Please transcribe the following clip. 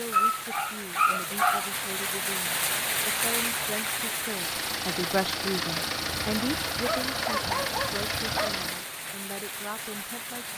reached its view in the deep legislative ravine. The flames drenched his clothes as he brushed through them, and each dripping petal broke his hands and let it drop in pet-like